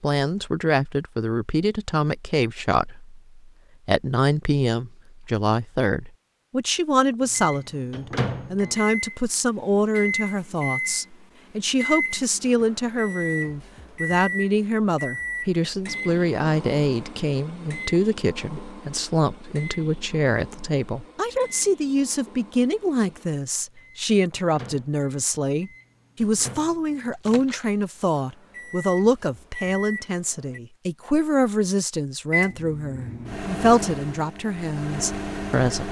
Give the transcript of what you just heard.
Plans were drafted for the repeated atomic cave shot at 9 p.m. July 3rd. What she wanted was solitude and the time to put some order into her thoughts, and she hoped to steal into her room without meeting her mother. Peterson's bleary-eyed aide came into the kitchen and slumped into a chair at the table. "I don't see the use of beginning like this," she interrupted nervously. He was following her own train of thought with a look of pale intensity. A quiver of resistance ran through her. He felt it and dropped her hands. "Present,"